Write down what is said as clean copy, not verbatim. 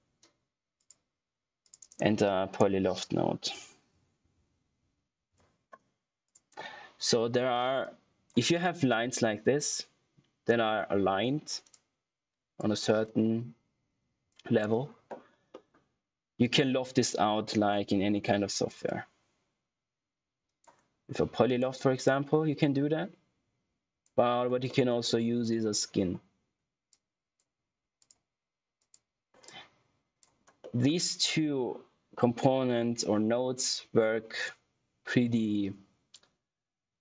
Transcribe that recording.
and a Polyloft node. So there are, if you have lines like this that are aligned on a certain level, you can loft this out like in any kind of software. With a Polyloft, for example, you can do that. But what you can also use is a skin. These two components or nodes work pretty